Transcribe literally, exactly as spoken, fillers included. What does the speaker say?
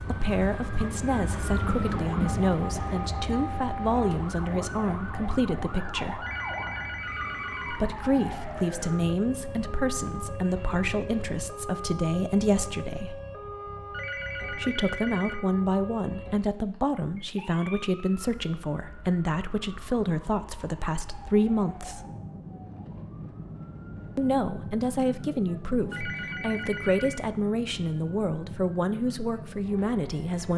A pair of pince-nez sat crookedly on his nose, and two fat volumes under his arm completed the picture. But grief cleaves to names and persons and the partial interests of today and yesterday. She took them out one by one, and at the bottom she found what she had been searching for, and that which had filled her thoughts for the past three months. You know, and as I have given you proof, I have the greatest admiration in the world for one whose work for humanity has won